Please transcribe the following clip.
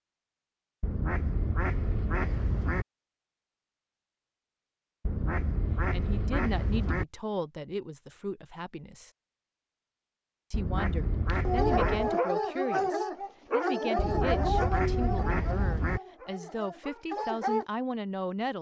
And he did not need to be told that it was the fruit of happiness. He wondered. Then he began to grow curious. Then he began to itch and tingle and burn, as though 50,000 I-want-to-know nettles